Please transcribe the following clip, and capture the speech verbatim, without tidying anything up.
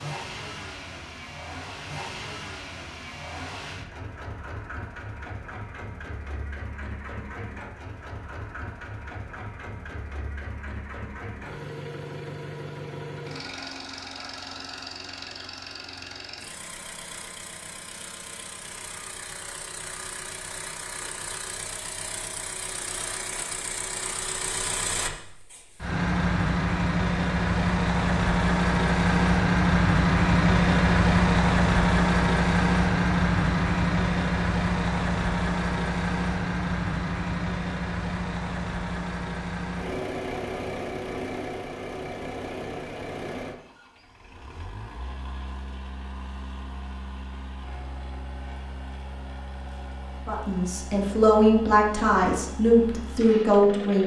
Buttons and flowing black ties looped through gold rings.